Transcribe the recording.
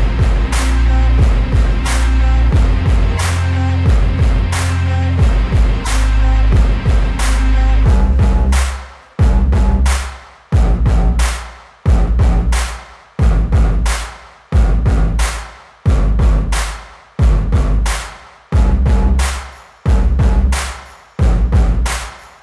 (no speech)